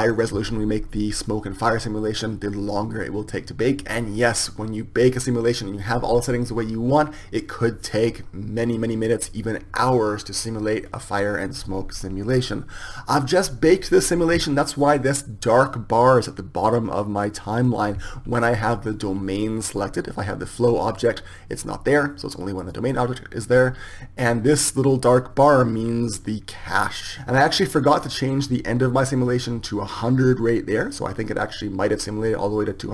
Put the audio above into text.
higher resolution we make the smoke and fire simulation, the longer it will take to bake. And yes, when you bake a simulation and you have all the settings the way you want, it could take many minutes, even hours, to simulate a fire and smoke simulation. I've just baked this simulation. That's why this dark bar is at the bottom of my timeline when I have the domain selected. If I have the flow object, it's not there, so it's only when the domain object is there. And this little dark bar means the cache. And I actually forgot to change the end of my simulation to 100 right there, so I think it actually might have simulated all the way to 200.